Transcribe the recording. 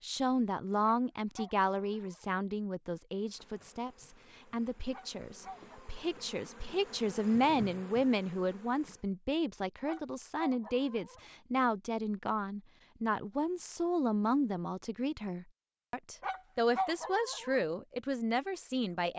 shown that long, empty gallery resounding with those aged footsteps, and the pictures of men and women who had once been babes like her little son and David's, now dead and gone, not one soul among them all to greet her. Though if this was true, it was never seen by